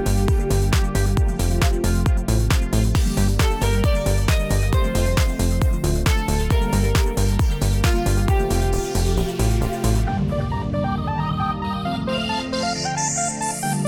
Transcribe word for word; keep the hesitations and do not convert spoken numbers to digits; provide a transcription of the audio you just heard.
(no speech)